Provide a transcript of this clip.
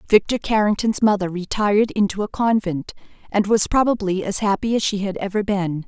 Victor Carrington's mother retired into a convent and was probably as happy as she had ever been.